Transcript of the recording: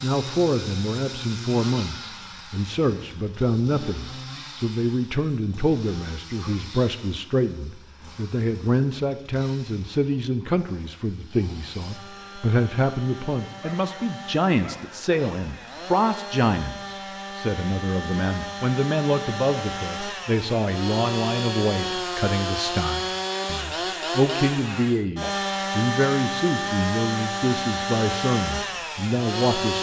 Now 4 of them were absent 4 months, and searched, but found nothing. So they returned and told their master, whose breast was straitened, that they had ransacked towns and cities and countries for the thing he sought, but had happened upon it. "It must be giants that sail in, frost giants," said another of the men. When the men looked above the cliff, they saw a long line of white cutting the sky. "O King of the age, in very sooth we know that this is thy son, and thou walkest